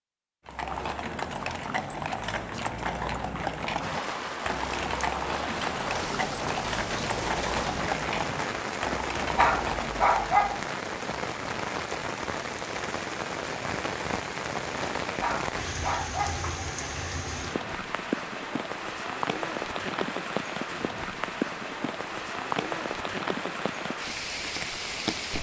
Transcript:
(no speech)